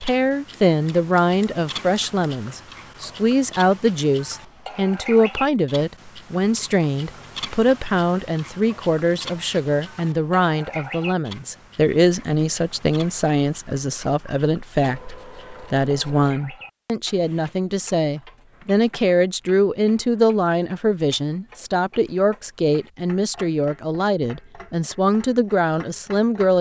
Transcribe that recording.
Pare thin the rind of fresh lemons, squeeze out the juice, and to a pint of it, when strained, put 1 3/4 pounds of sugar and the rind of the lemons. There is any such thing in science as a self-evident fact. That is one. She had nothing to say. Then a carriage drew into the line of her vision, stopped at York's gate, and Mr. York alighted and swung to the ground a slim girl